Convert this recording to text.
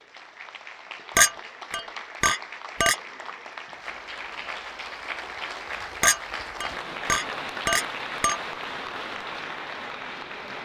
(no speech)